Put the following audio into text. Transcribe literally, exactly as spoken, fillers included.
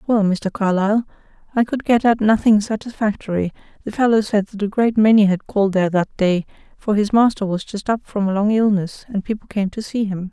Well, Mister Carlyle, I could get at nothing satisfactory. The fellow said that a great many had called there that day, for his master was just up from a long illness, and people came to see him.